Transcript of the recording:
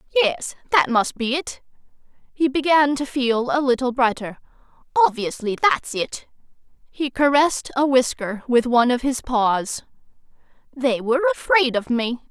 Yes, that must be it. He began to feel a little brighter. Obviously, that's it. He caressed a whisker with one of his paws. They were afraid of me.